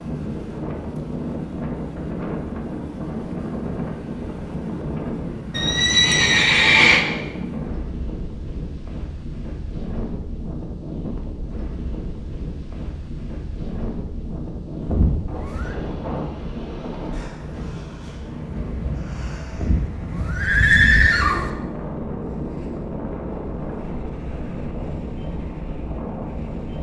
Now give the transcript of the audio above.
(no speech)